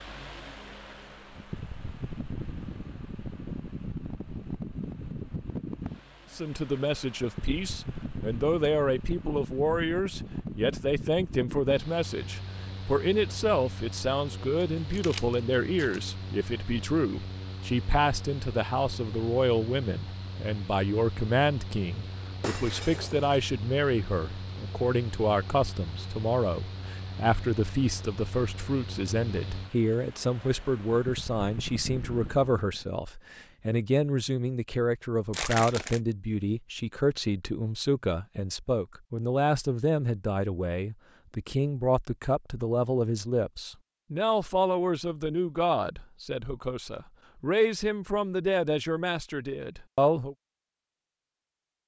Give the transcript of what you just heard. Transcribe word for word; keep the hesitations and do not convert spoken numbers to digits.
Listen to the message of peace, and though they are a people of warriors, yet they thanked him for that message. For in itself it sounds good and beautiful in their ears, if it be true. She passed into the house of the royal women, and by your command, king, it was fixed that I should marry her, according to our customs, tomorrow, after the feast of the first fruits is ended." Here, at some whispered word or sign, she seemed to recover herself, and again resuming the character of a proud, offended beauty, she curtsied to Umsuka and spoke. When the last of them had died away, the king brought the cup to the level of his lips. "Now, followers of the new god," said Hokosa, "raise him from the dead as your master did." Oh,